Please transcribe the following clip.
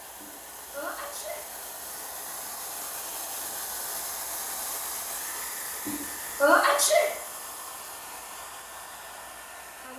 Action!